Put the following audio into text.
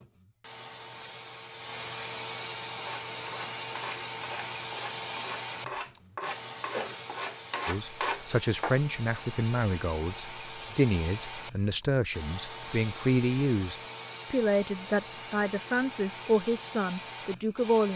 Such as French and African marigolds, zinnias and nasturtiums being freely used. Speculated that either Francis or his son, the Duke of Orleans,